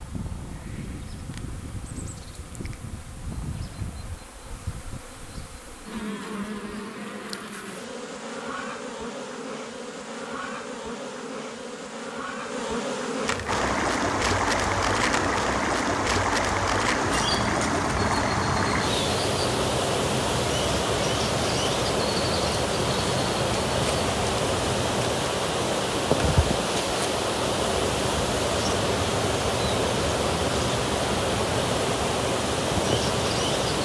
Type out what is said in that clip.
(no speech)